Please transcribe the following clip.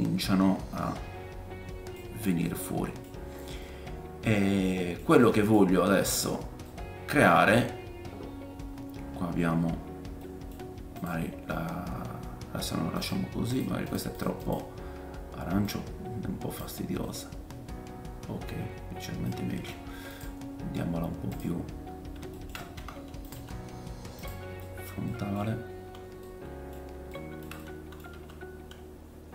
cominciano a venire fuori. E quello che voglio adesso creare, qua abbiamo magari adesso non lo lasciamo così, magari questo è troppo arancio, è un po' fastidiosa. Ok, leggermente meglio, andiamola un po' più frontale.